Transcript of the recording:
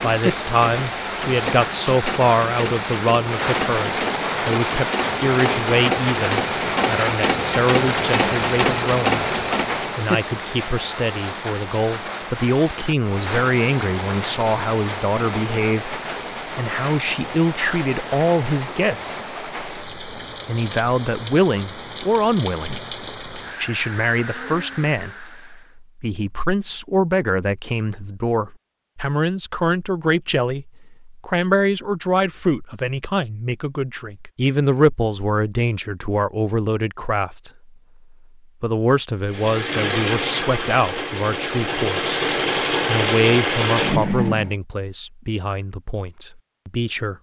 By this time, we had got so far out of the run of the current that we kept steerage way even at our necessarily gentle rate of rowing, and I could keep her steady for the goal. But the old king was very angry when he saw how his daughter behaved and how she ill-treated all his guests, and he vowed that willing or unwilling, she should marry the first man, be he prince or beggar that came to the door. Tamarinds, currant or grape jelly, cranberries or dried fruit of any kind make a good drink. Even the ripples were a danger to our overloaded craft. But the worst of it was that we were swept out of our true course and away from our proper landing place behind the point. Beecher,